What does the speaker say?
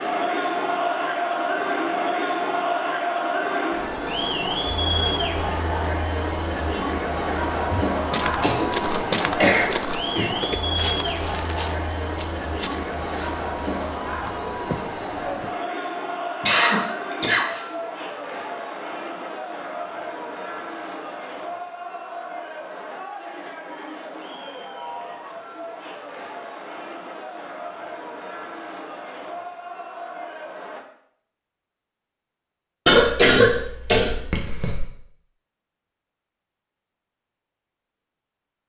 (no speech)